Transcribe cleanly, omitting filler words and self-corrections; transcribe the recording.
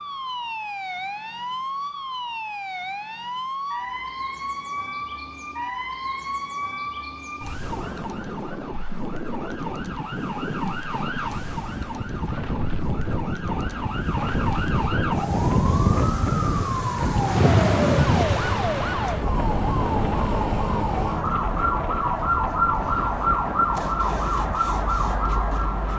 (no speech)